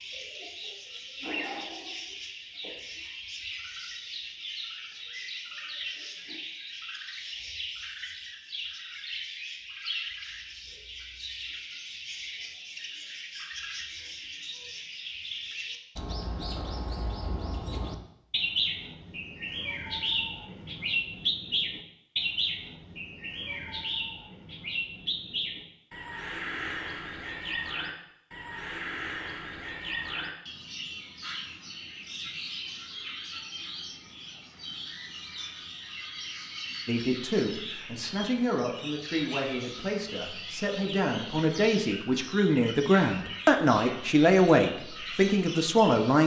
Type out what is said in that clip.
He did too, and snatching her up from the tree where he had placed her, set her down upon a daisy which grew near the ground. That night she lay awake, thinking of the swallow lying